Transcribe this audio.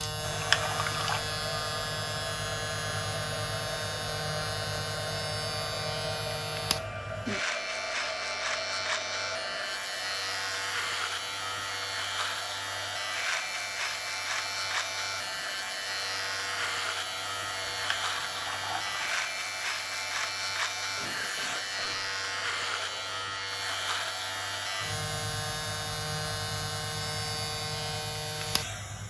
(no speech)